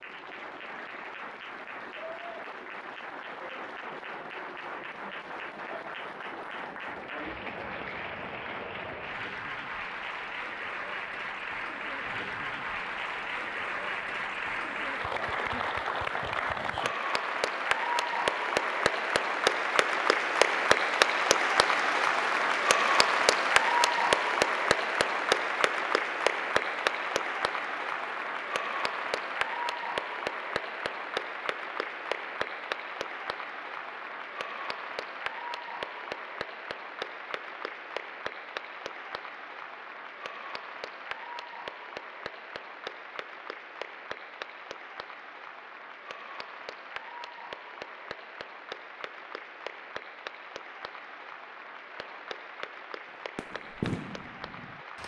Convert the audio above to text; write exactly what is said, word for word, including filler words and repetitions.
(no speech)